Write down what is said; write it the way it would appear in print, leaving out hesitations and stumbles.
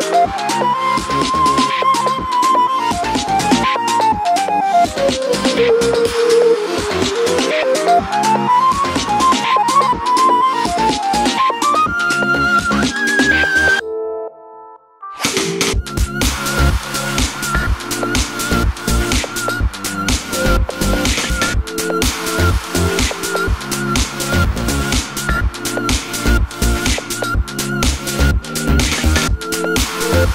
(no speech)